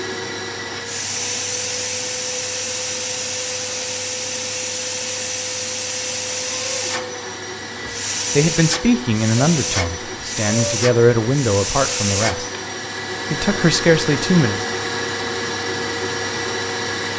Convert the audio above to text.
They had been speaking in an undertone, standing together at a window apart from the rest. It took her scarcely 2 minutes.